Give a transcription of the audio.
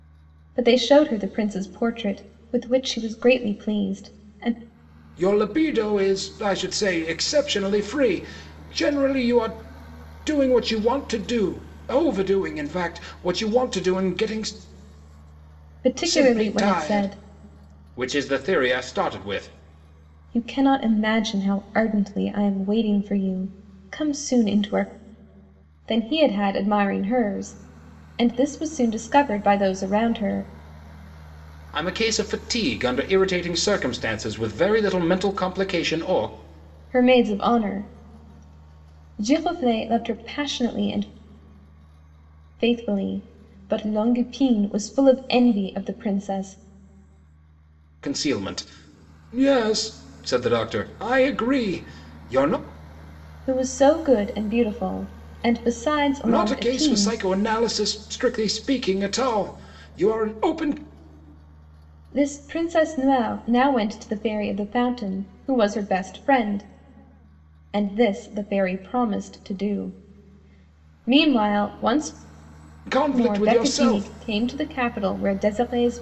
But they showed her the Prince's portrait, with which she was greatly pleased, and "Your libido is, I should say, exceptionally free. Generally you are doing what you want to do. Overdoing, in fact, what you want to do and getting particularly when it said, which is the theory I started with. You cannot imagine how ardently I am waiting for you. Come soon into our..." Then he had admiring hers, and this was soon discovered by those around her. I'm a case of fatigue under irritating circumstances with very little mental complication or... Her maids of honor. Giroflée loved her passionately and faithfully, but Longue-Epine was full of envy of the princess. Concealment. Yes, said the doctor, I agree. You're not... Who was so good and beautiful, and besides... Not a case for psychoanalysis, strictly speaking, at all. You are an open... This Princess Noire now went to the Fairy of the Fountain, who was her best friend, and this the fairy promised to do. Meanwhile, once more, Becca came to the capital where Desirée's